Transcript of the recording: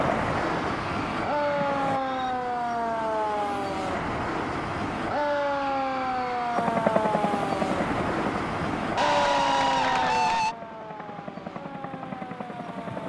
(no speech)